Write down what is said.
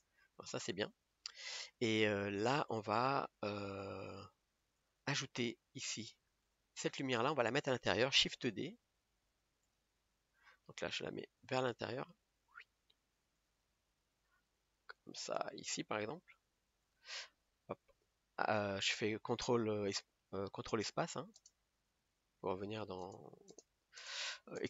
Bon, ça c'est bien. Et là, on va ajouter ici cette lumière-là, on va la mettre à l'intérieur, Shift D. Donc là, je la mets vers l'intérieur. Comme ça, ici par exemple. Hop. Je fais CTRL espace hein, pour revenir dans